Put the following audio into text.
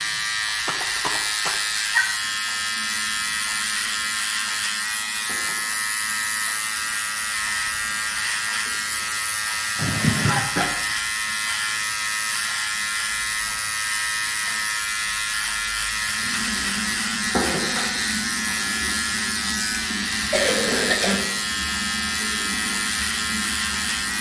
(no speech)